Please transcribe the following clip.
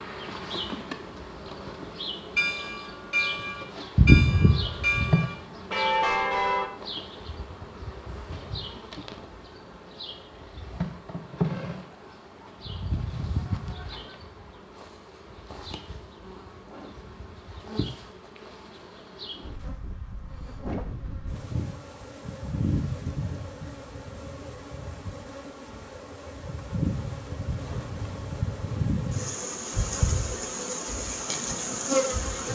(no speech)